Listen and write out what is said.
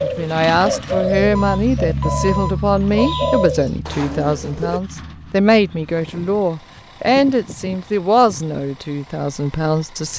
When I asked for her money that was settled upon me, it was only £2,000. They made me go to law, and it seemed there was no £2,000 to settle.